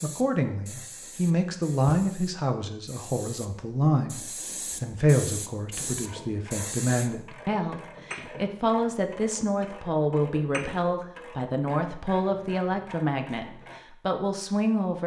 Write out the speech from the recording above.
Accordingly, he makes the line of his houses a horizontal line, and fails, of course, to produce the effect demanded. Well, it follows that this north pole will be repelled by the north pole of the electromagnet, but will swing over